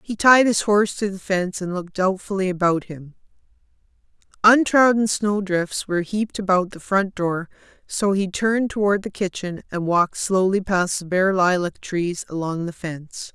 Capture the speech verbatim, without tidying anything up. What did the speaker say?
He tied his horse to the fence and looked doubtfully about him. Untrodden snowdrifts were heaped about the front door, so he turned toward the kitchen and walked slowly past the bare lilac trees along the fence.